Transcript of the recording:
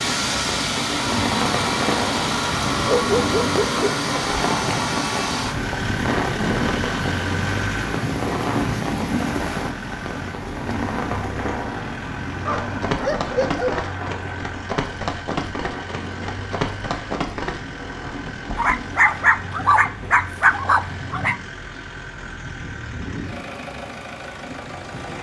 (no speech)